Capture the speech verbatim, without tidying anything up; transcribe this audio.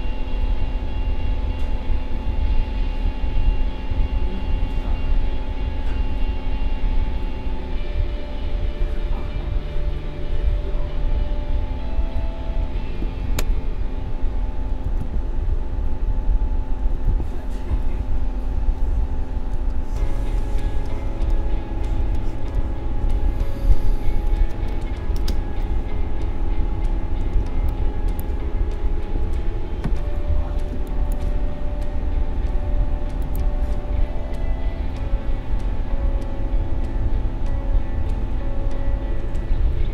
(no speech)